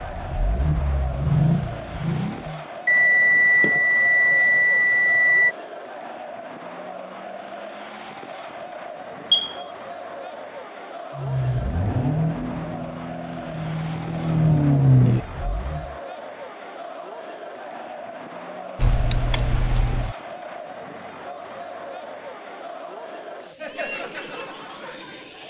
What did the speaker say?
(no speech)